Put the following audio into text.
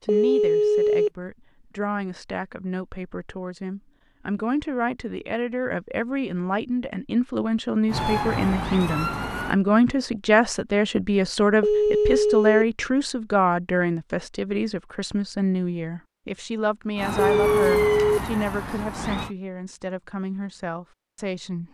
"To neither," said Egbert, drawing a stack of notepaper towards him. "I'm going to write to the editor of every enlightened and influential newspaper in the kingdom. I'm going to suggest that there should be a sort of epistolary truce of God during the festivities of Christmas and New Year. If she loved me as I love her, she never could have sent you here instead of coming herself.